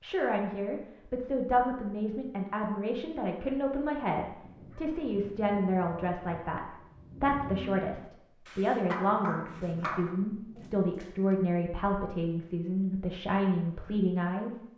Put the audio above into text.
Sure I'm here, but so dumb with amazement and admiration that I couldn't open my head. To see you standin' there all dressed like that. That's the shortest. The other is longer, explained Susan, still the extraordinary palpitating Susan, with the shining, pleading eyes.